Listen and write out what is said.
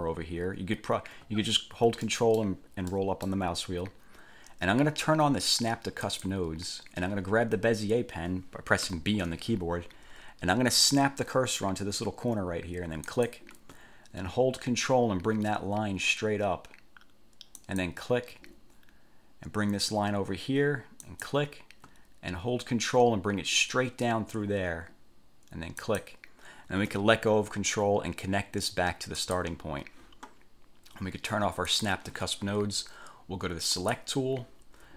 over here. You could just hold control and roll up on the mouse wheel. And I'm going to turn on the snap to cusp nodes, and I'm going to grab the Bezier pen by pressing B on the keyboard, and I'm going to snap the cursor onto this little corner right here, and then click, and hold control and bring that line straight up, and then click, and bring this line over here, and click, and hold control and bring it straight down through there, and then click. And we can let go of control and connect this back to the starting point. And we could turn off our snap to cusp nodes. We'll go to the select tool,